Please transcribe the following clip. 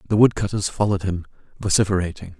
The woodcutters followed him, vociferating.